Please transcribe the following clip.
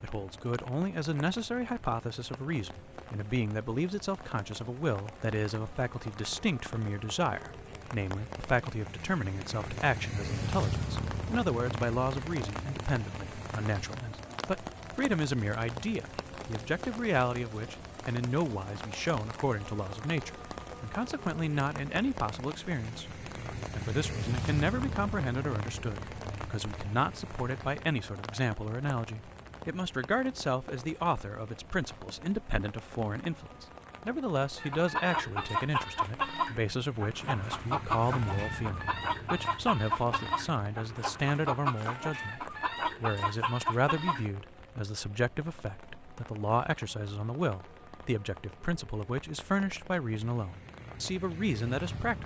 It holds good only as a necessary hypothesis of reason in a being that believes itself conscious of a will, that is, of a faculty distinct from mere desire, namely, the faculty of determining itself to action as an intelligence, in other words, by laws of reason independently on natural ends. But freedom is a mere idea, the objective reality of which can in no wise be shown according to laws of nature, and consequently not in any possible experience. And for this reason it can never be comprehended or understood, because we cannot support it by any sort of example or analogy. It must regard itself as the author of its principles independent of foreign influence. Nevertheless, he does actually take an interest in it, the basis of which in us we call the moral feeling, which some have falsely assigned as the standard of our moral judgment, whereas it must rather be viewed as the subjective effect that the law exercises on the will, the objective principle of which is furnished by reason alone. Conceive a reason that is practical